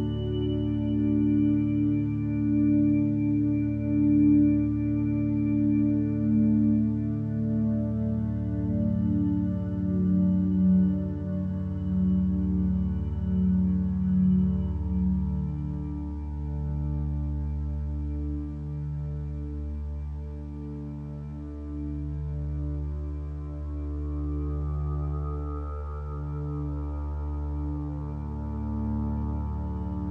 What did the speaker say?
(no speech)